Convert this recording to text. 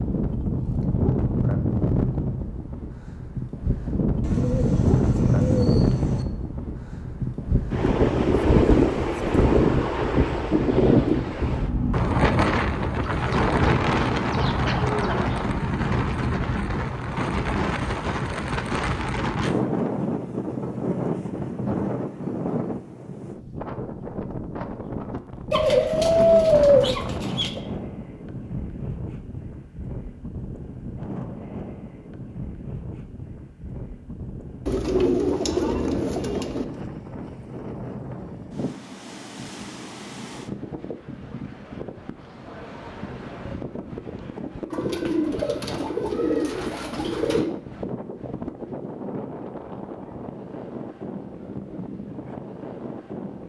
(no speech)